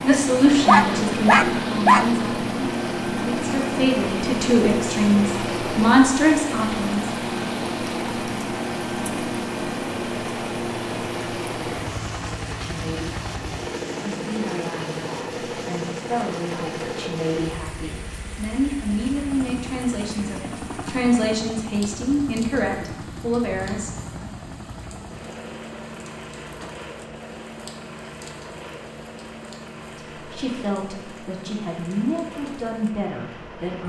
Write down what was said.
The solution, which is the leads her fatally to two extremes: monstrous opulence. Thoroughly hope that she may be happy. Men immediately make translations of it. Translations hasty, incorrect, full of errors. She felt that she had never done better than